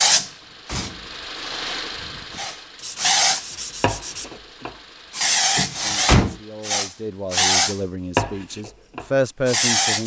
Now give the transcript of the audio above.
He always did while he was delivering his speeches. The first person to think